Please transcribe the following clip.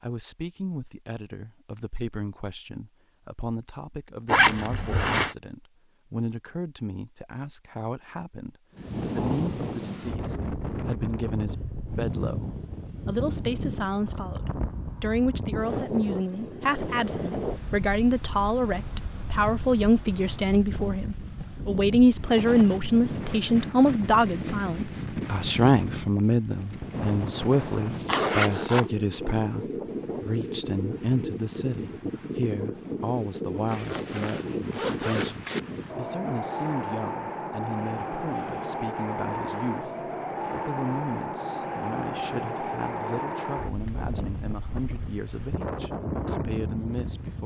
I was speaking with the editor of the paper in question upon the topic of this remarkable accident, when it occurred to me to ask how it happened that the name of the deceased had been given as Bedloe. A little space of silence followed, during which the Earl sat musingly, half absently, regarding the tall, erect, powerful young figure standing before him, awaiting his pleasure in motionless, patient, almost dogged silence. I shrank from amid them, and swiftly, by a circuitous path, reached and entered the city. Here all was the wildest mirth and contention. He certainly seemed young, and he made a point of speaking about his youth, but there were moments when I should have had little trouble in imagining him 100 years of age, expired in the mist before